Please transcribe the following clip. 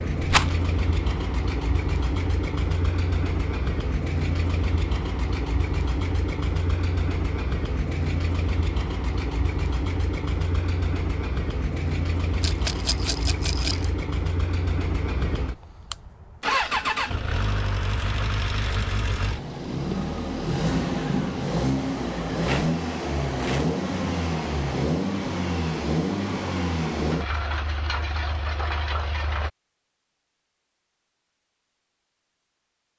(no speech)